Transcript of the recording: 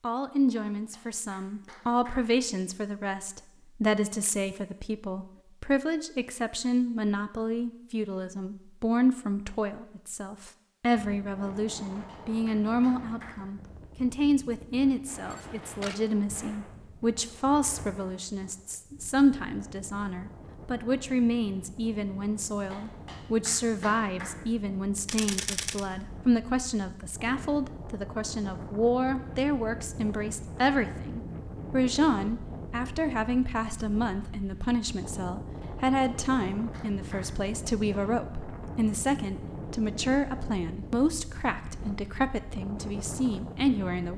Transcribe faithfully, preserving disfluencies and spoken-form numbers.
All enjoyments for some, all privations for the rest, that is to say, for the people. Privilege, exception, monopoly, feudalism, born from toil itself. Every revolution, being a normal outcome, contains within itself its legitimacy, which false revolutionists sometimes dishonor, but which remains even when soiled, which survives even when stained with blood. From the question of the scaffold to the question of war, their works embraced everything. Brujon, after having passed a month in the punishment cell, had had time, in the first place, to weave a rope, in the second, to mature a plan, most cracked and decrepit thing to be seen anywhere in the